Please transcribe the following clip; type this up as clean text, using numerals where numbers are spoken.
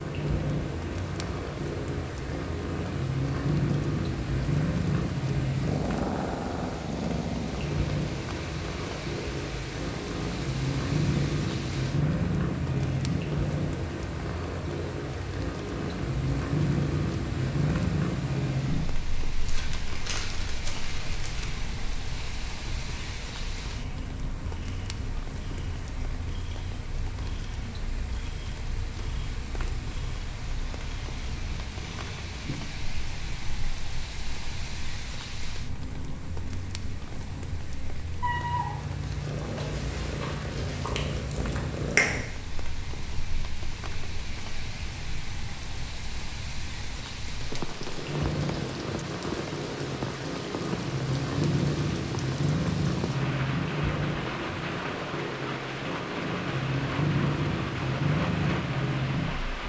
(no speech)